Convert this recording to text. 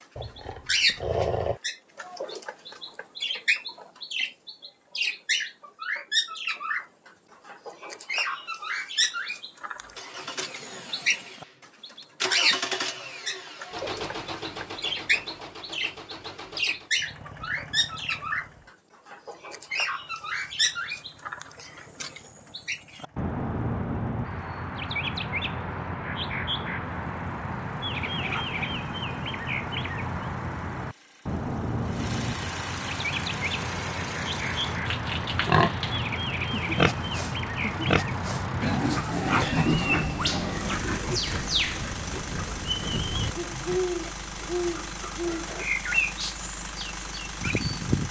(no speech)